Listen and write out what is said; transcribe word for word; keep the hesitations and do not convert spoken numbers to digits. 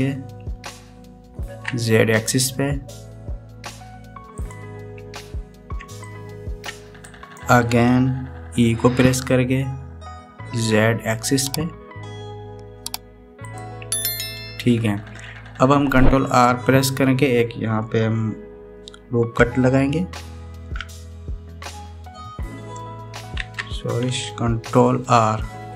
Z axis पे, again ई को press करके जेड एक्सिस पे। ठीक है, अब हम कंट्रोल आर प्रेस करके एक यहाँ पे हम लूप कट लगाएंगे। Sorry, control are